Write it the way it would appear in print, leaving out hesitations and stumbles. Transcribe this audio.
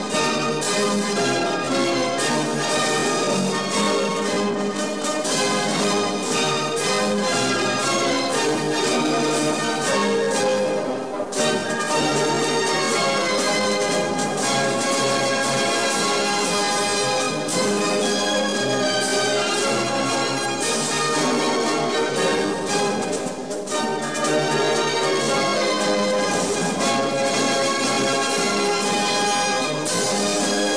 (no speech)